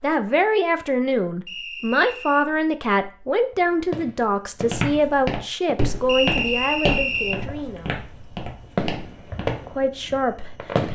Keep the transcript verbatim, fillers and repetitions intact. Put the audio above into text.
That very afternoon, my father and the cat went down to the docks to see about ships going to the island of Candrino. Quite sharp